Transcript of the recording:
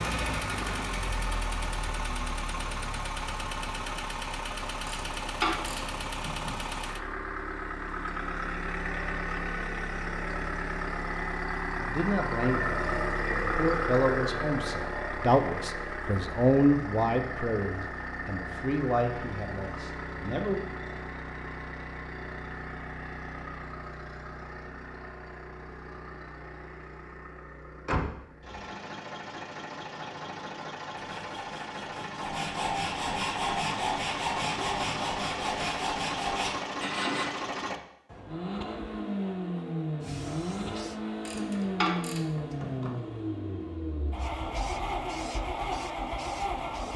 Did not blame him. The poor fellow was homesick, doubtless, for his own wide prairies and the free life he had lost.